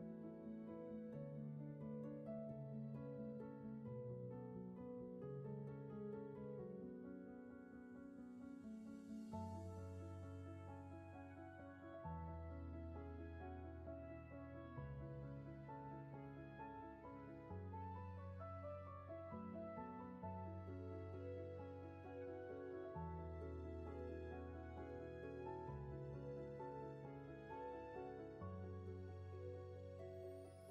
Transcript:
(no speech)